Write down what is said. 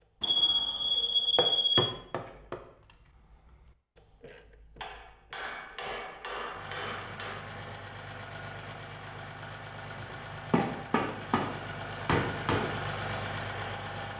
(no speech)